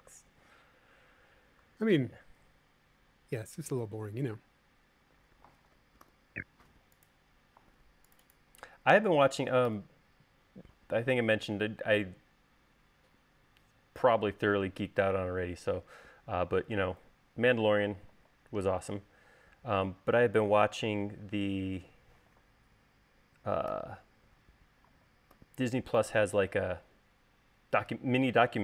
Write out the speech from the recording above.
I mean, yeah, it's just a little boring, you know. I have been watching, I think I mentioned it, I probably thoroughly geeked out on already, so, but, you know, Mandalorian was awesome. But I have been watching the, Disney Plus has like a mini documentary